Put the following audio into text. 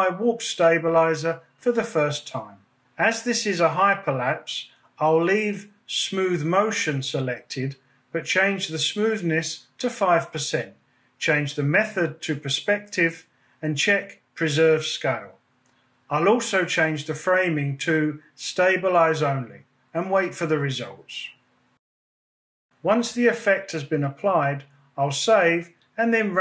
my warp stabilizer for the first time. As this is a hyperlapse, I'll leave smooth motion selected, but change the smoothness to 5%. Change the method to perspective and check preserve scale. I'll also change the framing to stabilize only and wait for the results. Once the effect has been applied, I'll save and then